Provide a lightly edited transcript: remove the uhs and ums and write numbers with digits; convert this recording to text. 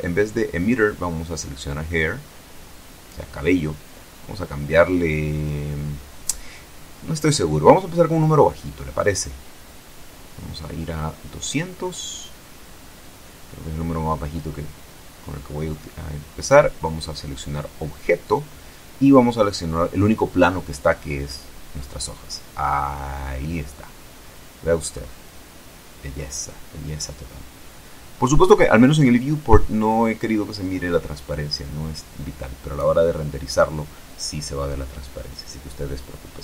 En vez de emitter vamos a seleccionar hair, o sea, cabello. Vamos a cambiarle, no estoy seguro, vamos a empezar con un número bajito, ¿le parece? Vamos a ir a 200, creo que es el número más bajito con el que voy a empezar. Vamos a seleccionar objeto y vamos a seleccionar el único plano que está, que es nuestras hojas. Ahí está, vea usted, belleza, belleza total. Por supuesto que al menos en el viewport no he querido que se mire la transparencia, no es vital, pero a la hora de renderizarlo sí se va a ver la transparencia, así que usted despreocupe.